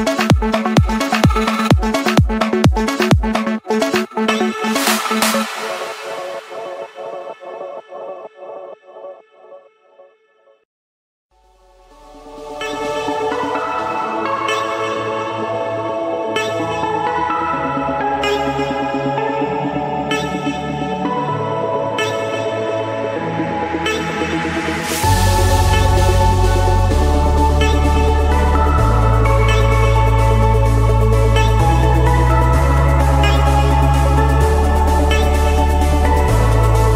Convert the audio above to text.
(no speech)